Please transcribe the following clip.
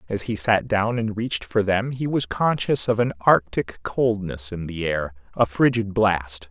As he sat down and reached for them, he was conscious of an arctic coldness in the air, a frigid blast.